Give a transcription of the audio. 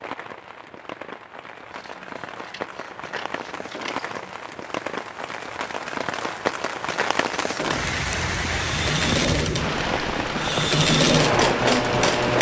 (no speech)